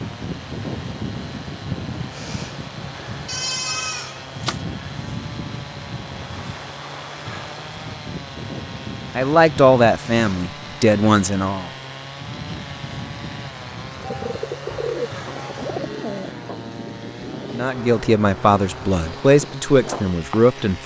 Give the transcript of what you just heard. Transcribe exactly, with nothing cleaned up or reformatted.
I liked all that family, dead ones and all. Not guilty of my father's blood. Place betwixt them was roofed and